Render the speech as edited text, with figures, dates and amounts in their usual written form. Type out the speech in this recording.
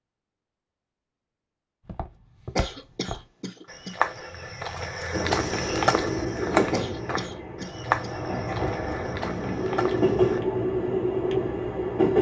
(no speech)